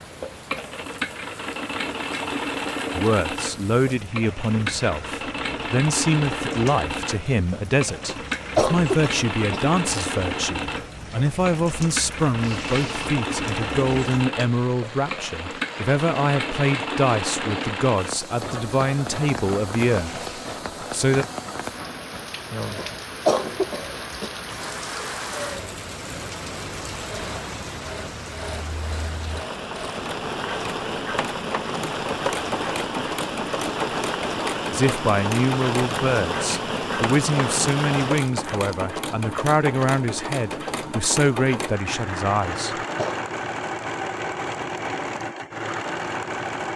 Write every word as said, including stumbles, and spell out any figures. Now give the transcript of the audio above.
Worths loaded he upon himself, then seemeth life to him a desert. If my virtue be a dancer's virtue, and if I have often sprung with both feet into gold and emerald rapture, if ever I have played dice with the gods at the divine table of the earth, so that... Oh. As if by innumerable birds. The whizzing of so many wings, however, and the crowding around his head was so great that he shut his eyes.